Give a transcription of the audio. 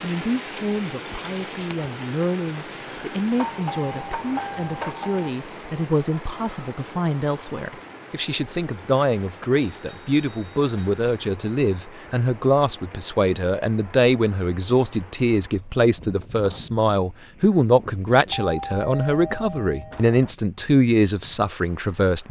In these homes of piety and learning, the inmates enjoyed a peace and a security that it was impossible to find elsewhere. If she should think of dying of grief, that beautiful bosom would urge her to live, and her glass would persuade her, and the day when her exhausted tears give place to the first smile, who will not congratulate her on her recovery? In an instant 2 years of suffering traversed